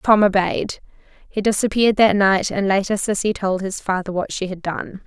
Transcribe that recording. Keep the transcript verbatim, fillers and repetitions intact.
Tom obeyed. He disappeared that night, and later Sissy told his father what she had done.